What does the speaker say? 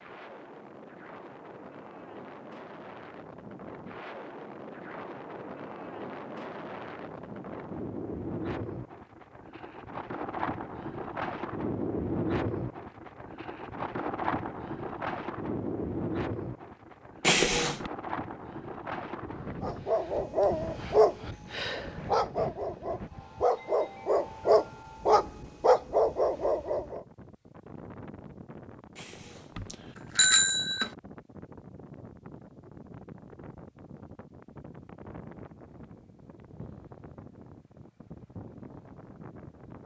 (no speech)